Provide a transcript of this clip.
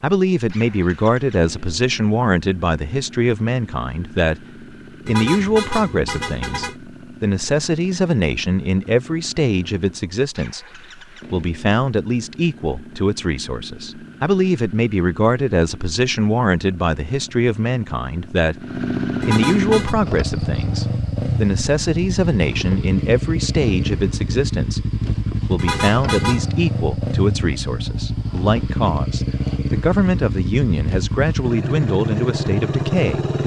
I believe it may be regarded as a position warranted by the history of mankind that, in the usual progress of things, the necessities of a nation in every stage of its existence will be found at least equal to its resources. I believe it may be regarded as a position warranted by the history of mankind that, in the usual progress of things, the necessities of a nation in every stage of its existence will be found at least equal to its resources. Like cause, the government of the Union has gradually dwindled into a state of decay.